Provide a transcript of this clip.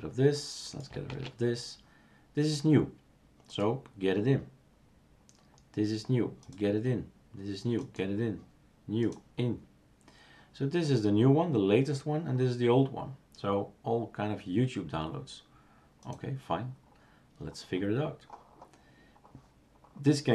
of this, let's get rid of this. This is new, so get it in. This is new, get it in. This is new, get it in. New, in. So this is the new one, the latest one, and this is the old one. So all kind of YouTube downloads. Okay, fine. Let's figure it out. This can